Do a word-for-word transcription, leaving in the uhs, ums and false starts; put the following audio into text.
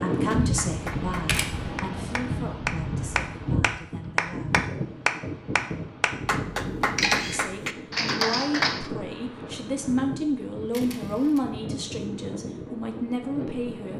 and come to say goodbye, and few folk went to say goodbye to them thereof. To say, why, pray, should this mountain girl loan her own money to strangers who might never repay her